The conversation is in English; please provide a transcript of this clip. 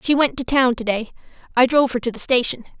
She went to town today. I drove her to the station.